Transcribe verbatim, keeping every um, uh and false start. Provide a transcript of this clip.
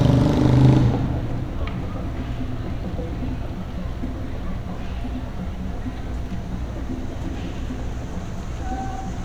(no speech)